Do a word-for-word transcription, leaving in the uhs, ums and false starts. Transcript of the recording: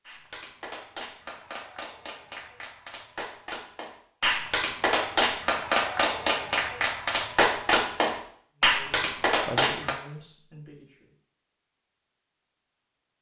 and bigotry.